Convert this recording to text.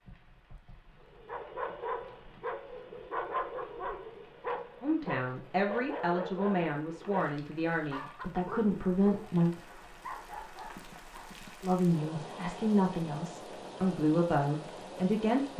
Hometown, every eligible man was sworn into the army. But that couldn't prevent my loving you, asking nothing else. On blue above, and against